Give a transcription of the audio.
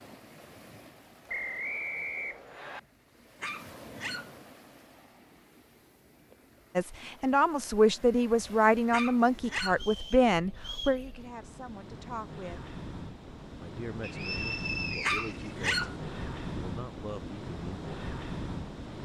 And almost wished that he was riding on the monkey cart with Ben, where he could have someone to talk with. My dear Maximilian, what really keep asking, you will not love either